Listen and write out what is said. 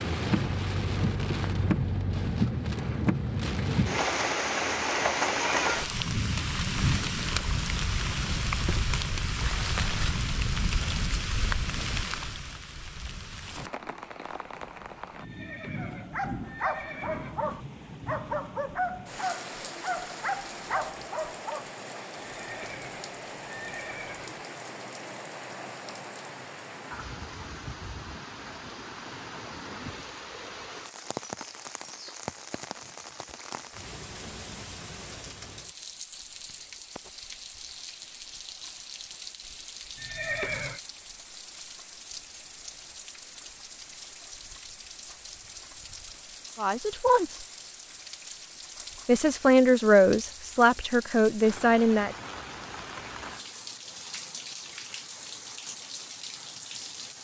Rise at once. Mrs. Flanders rose, slapped her coat this side and that.